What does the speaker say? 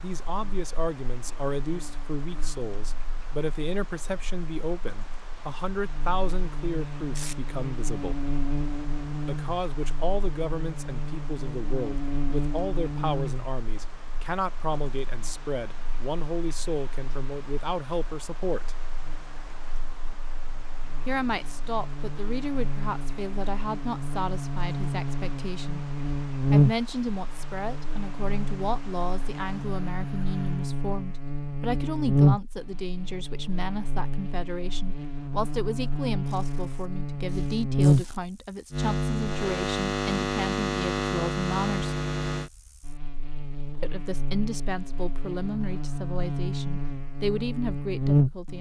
These obvious arguments are adduced for weak souls, but if the inner perception be open, 100,000 clear proofs become visible. A cause which all the governments and peoples of the world, with all their powers and armies, cannot promulgate and spread, one holy soul can promote without help or support. Here I might stop, but the reader would perhaps feel that I had not satisfied his expectation. I have mentioned in what spirit and according to what laws the Anglo-American Union was formed, but I could only glance at the dangers which menaced that confederation, whilst it was equally impossible for me to give a detailed account of its chances of duration independently of its laws and manners. Out of this indispensable preliminary to civilization, they would even have great difficulty